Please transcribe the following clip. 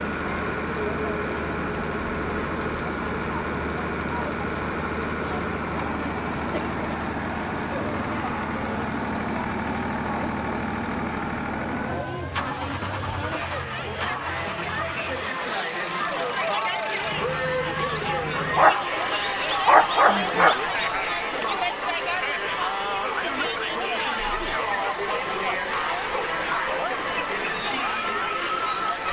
(no speech)